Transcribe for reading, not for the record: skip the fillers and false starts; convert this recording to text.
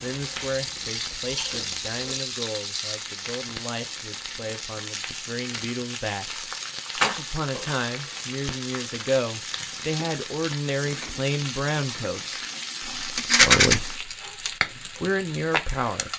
Within the square space, placed a diamond of gold, like the golden light which play upon the green beetle's back. Once upon a time, years and years ago, they had ordinary plain brown coats. We're in your power.